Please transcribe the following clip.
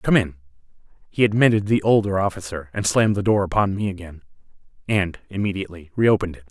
"Come in," he admitted the older officer and slammed the door upon me again, and immediately reopened it.